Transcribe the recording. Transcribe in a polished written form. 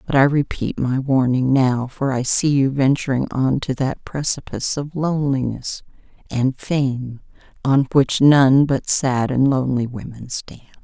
But I repeat my warning now, for I see you venturing on to that precipice of loneliness and fame on which none but sad and lonely women stand.